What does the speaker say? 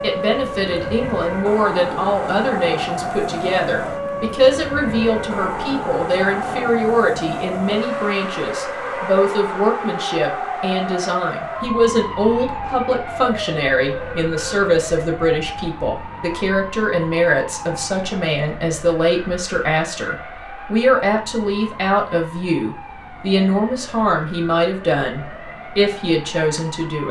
It benefited England more than all other nations put together, because it revealed to her people their inferiority in many branches, both of workmanship and design. He was an old public functionary in the service of the British people. The character and merits of such a man as the late Mr. Astor, we are apt to leave out of view the enormous harm he might have done if he had chosen to do it.